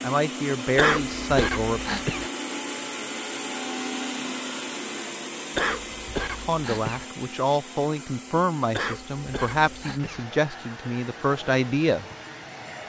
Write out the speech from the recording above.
I might hear Barry's sight or Fond du Lac, which all fully confirmed my system and perhaps even suggested to me the first idea.